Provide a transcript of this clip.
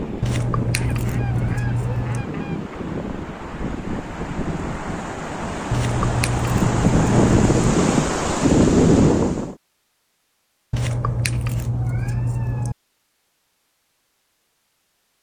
(no speech)